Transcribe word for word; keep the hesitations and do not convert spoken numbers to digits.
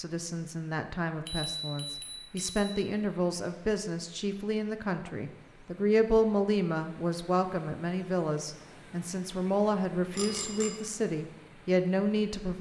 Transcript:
citizens in that time of pestilence. He spent the intervals of business chiefly in the country. The agreeable Melema was welcome at many villas, and since Romola had refused to leave the city, he had no need to provide